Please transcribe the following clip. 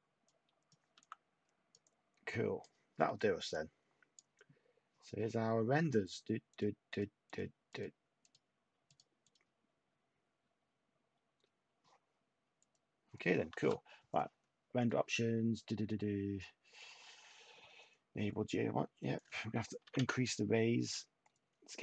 Cool. That'll do us then. So here's our renders. Okay then, cool. Right, render options. Enable J1. Yep, we have to increase the raise.